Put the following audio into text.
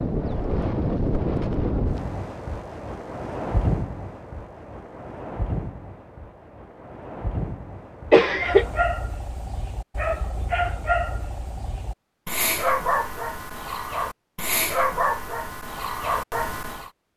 (no speech)